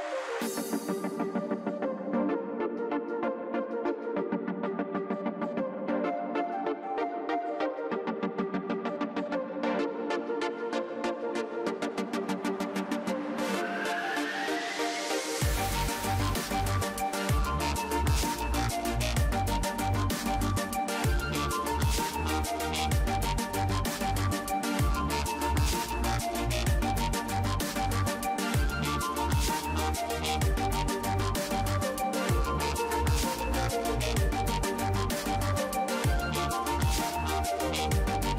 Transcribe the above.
(no speech)